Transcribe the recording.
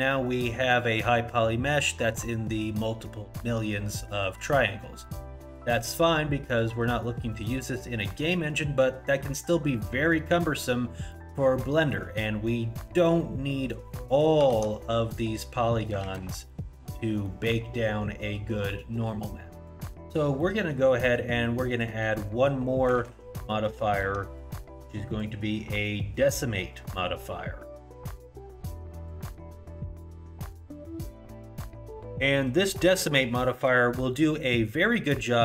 Now we have a high poly mesh that's in the multiple millions of triangles. That's fine because we're not looking to use this in a game engine, but that can still be very cumbersome for Blender, and we don't need all of these polygons to bake down a good normal map. So we're going to go ahead and we're going to add one more modifier, which is going to be a decimate modifier. And this decimate modifier will do a very good job